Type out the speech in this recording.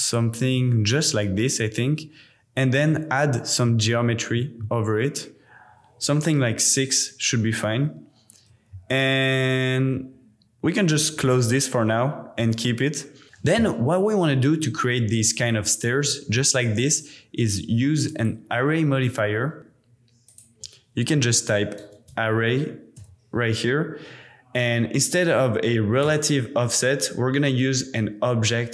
something just like this, I think, and then add some geometry over it. Something like 6 should be fine. And we can just close this for now and keep it. Then what we want to do to create these kind of stairs, just like this, is use an array modifier. You can just type array right here. And instead of a relative offset, we're going to use an object